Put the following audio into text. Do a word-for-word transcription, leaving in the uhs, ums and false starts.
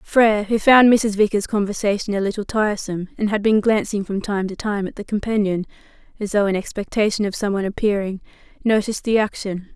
Frere, who found Missus Vickers' conversation a little tiresome, and had been glancing from time to time at the companion, as though in expectation of someone appearing, noticed the action,